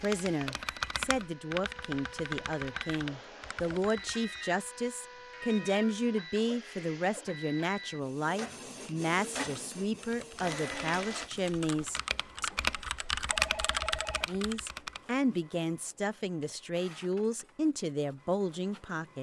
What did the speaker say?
"Prisoner," said the Dwarf King to the other king, "the Lord Chief Justice condemns you to be, for the rest of your natural life, Master Sweeper of the palace chimneys," and began stuffing the stray jewels into their bulging pockets.